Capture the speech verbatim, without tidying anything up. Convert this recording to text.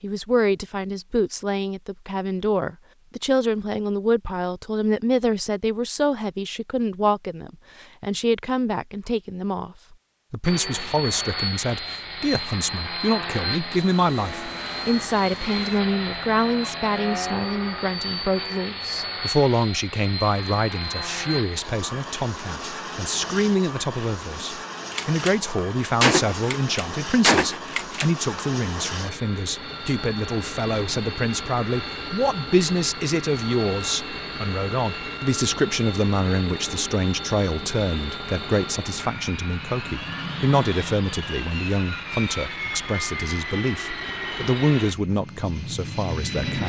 He was worried to find his boots lying at the cabin door. The children playing on the woodpile told him that Mither said they were so heavy she couldn't walk in them, and she had come back and taken them off. The prince was horror-stricken and said, "Dear huntsman, do not kill me, give me my life." Inside, a pandemonium of growling, spatting, snarling, and grunting broke loose. Before long she came by riding at a furious pace on a tomcat and screaming at the top of her voice. In the great hall he found several enchanted princes, and he took the rings from their fingers. "Stupid little fellow," said the prince proudly, "what business is it of yours?" and rode on. His description of the manner in which the strange trail turned gave great satisfaction to Mukoki, who nodded affirmatively when the young hunter expressed it as his belief that the Woongas would not come so far as their camp.